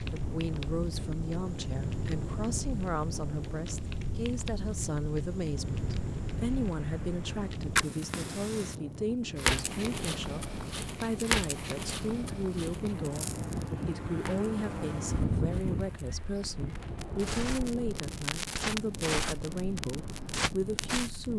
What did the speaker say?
The queen rose from the armchair and, crossing her arms on her breast, gazed at her son with amazement. If anyone had been attracted to this notoriously dangerous painting shop by the light that streamed through the open door, it could only have been some very reckless person returning late at night from the ball at the Rainbow with a few sous